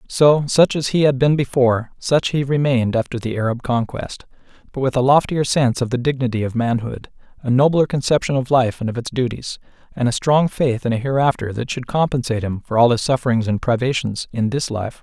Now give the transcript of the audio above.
So, such as he had been before, such he remained after the Arab conquest, but with a loftier sense of the dignity of manhood, a nobler conception of life and of its duties, and a strong faith in a hereafter that should compensate him for all his sufferings and privations in this life.